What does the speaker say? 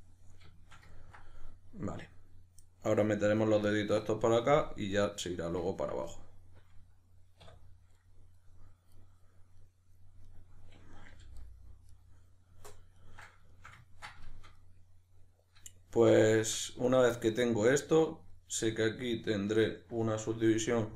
Vale. Ahora meteremos los deditos estos para acá y ya se irá luego para abajo. Pues una vez que tengo esto, sé que aquí tendré una subdivisión